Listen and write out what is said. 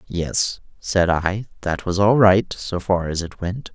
"Yes," said I, "that was all right, so far as it went."